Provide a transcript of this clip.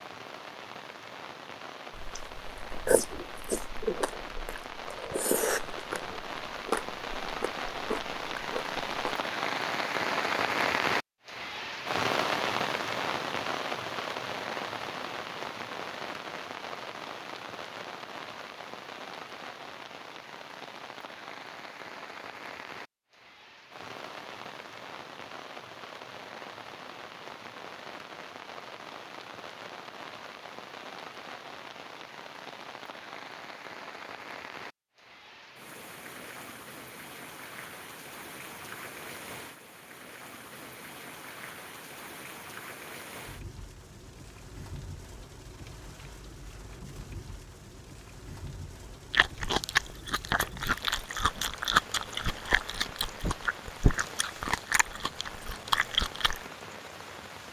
(no speech)